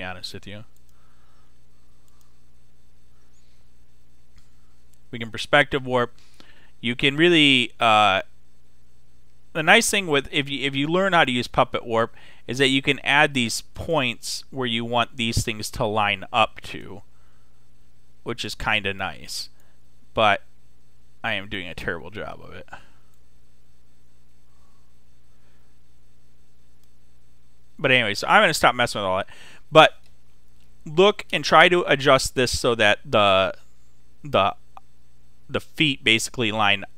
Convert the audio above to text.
be honest with you. We can perspective warp. You can really the nice thing with if you learn how to use Puppet Warp is that you can add these points where you want these things to line up to, which is kind of nice. But I am doing a terrible job of it. But anyway, so I'm going to stop messing with all that. But look and try to adjust this so that the feet basically line